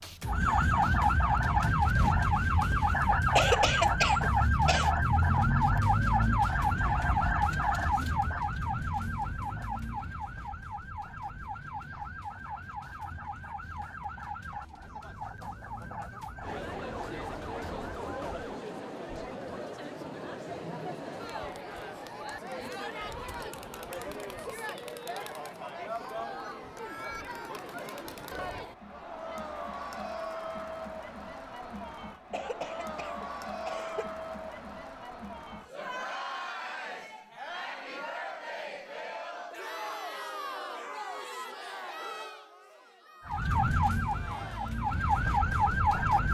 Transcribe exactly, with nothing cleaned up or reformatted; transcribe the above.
(no speech)